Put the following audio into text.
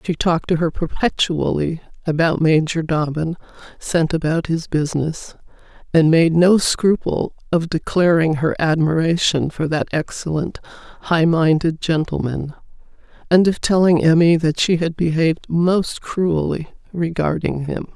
She talked to her perpetually about Major Dobbin, sent about his business, and made no scruple of declaring her admiration for that excellent, high-minded gentleman, and of telling Emmy that she had behaved most cruelly regarding him.